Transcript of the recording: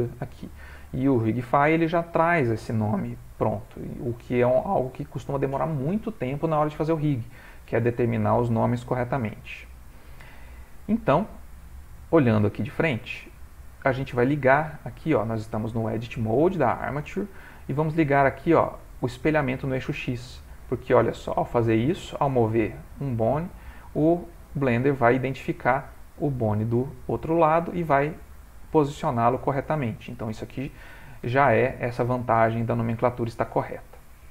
aqui. E o Rigify ele já traz esse nome pronto, o que é algo que costuma demorar muito tempo na hora de fazer o rig, que é determinar os nomes corretamente. Então, olhando aqui de frente, a gente vai ligar aqui, ó, nós estamos no Edit Mode da Armature e vamos ligar aqui, ó, o espelhamento no eixo X, porque olha só, ao fazer isso, ao mover um bone, o Blender vai identificar o bone do outro lado e vai posicioná-lo corretamente. Então isso aqui já é essa vantagem da nomenclatura estar correta.